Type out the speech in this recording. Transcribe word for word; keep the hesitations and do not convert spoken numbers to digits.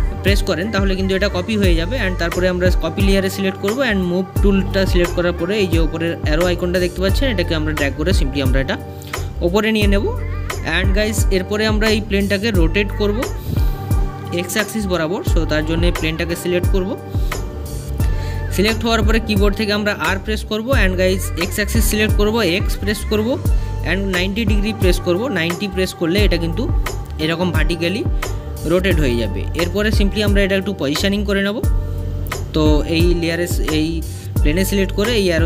Press করেন তাহলে কিন্তু এটা কপি হয়ে যাবে। অ্যান্ড তারপরে আমরা কপি লেয়ারে সিলেক্ট করব অ্যান্ড মুভ টুলটা সিলেক্ট করার পরে এই যে ওপরের অ্যারো আইকনটা দেখতে পাচ্ছেন এটাকে আমরা ড্র্যাগ করে সিম্পলি আমরা এটা ওপরে নিয়ে নেব। অ্যান্ড গাইস এরপরে আমরা এই প্লেনটাকে রোটেট করব এক্স অ্যাক্সিস বরাবর। সো তার জন্য প্লেনটাকে সিলেক্ট করব, সিলেক্ট হওয়ার পরে কিবোর্ড থেকে আমরা আর প্রেস করব and guys x Axis select করব, এক্স প্রেস করব অ্যান্ড নাইনটি ডিগ্রি প্রেস করব। নাইনটি প্রেস করলে এটা কিন্তু এরকম ভার্টিক্যালি রোটেট হয়ে যাবে। এরপরে সিম্পলি আমরা এটা একটু পজিশনিং করে নেব। তো এই লেয়ারে এই প্লেনে সিলেক্ট করে এই